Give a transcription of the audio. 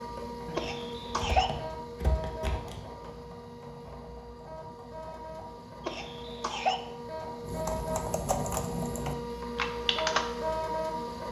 (no speech)